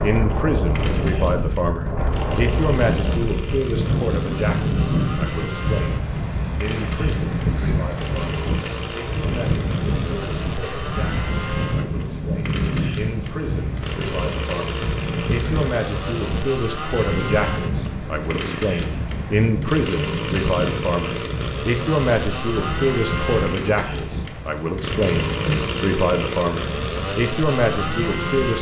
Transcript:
In prison, replied the farmer. If your majesty will fill this quart of a jacket, I will explain. In prison, replied the farmer. If your majesty will fill this quart of a jacket, I will explain. In prison, replied the farmer. If your majesty will fill this quart of a jacket, I will explain. In prison, replied the farmer. If your majesty will fill this quart of a jacket, I will explain, replied the farmer. If your majesty will fill this